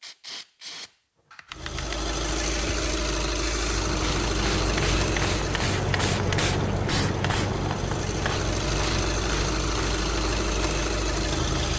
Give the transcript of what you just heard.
(no speech)